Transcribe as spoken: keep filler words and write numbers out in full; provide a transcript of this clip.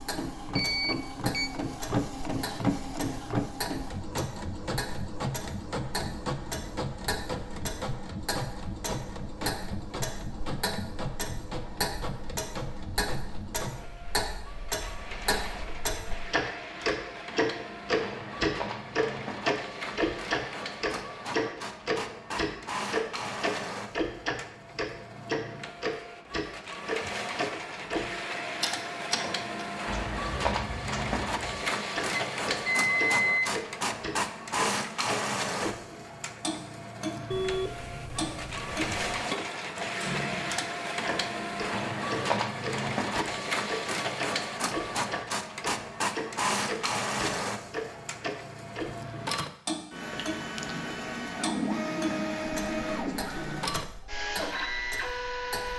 (no speech)